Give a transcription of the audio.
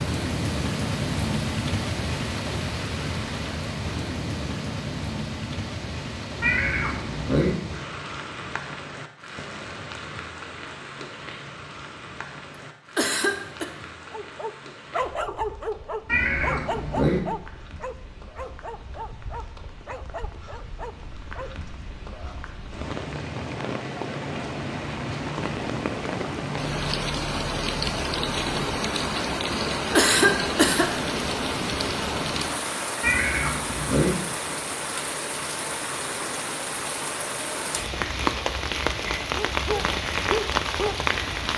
(no speech)